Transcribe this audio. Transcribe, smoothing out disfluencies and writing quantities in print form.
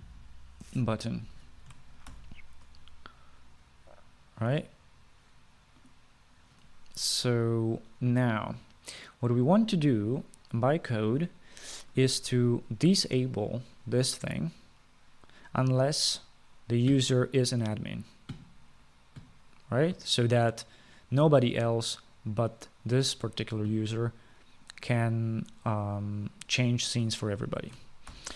button. Right? So now what we want to do by code is to disable this thing unless the user is an admin, right? So that nobody else but this particular user can change scenes for everybody.